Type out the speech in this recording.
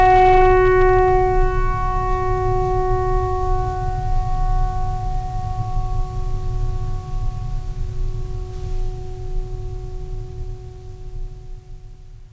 (no speech)